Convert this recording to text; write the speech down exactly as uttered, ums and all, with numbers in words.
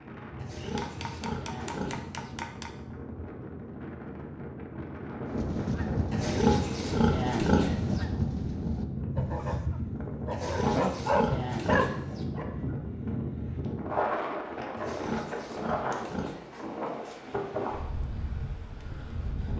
(no speech)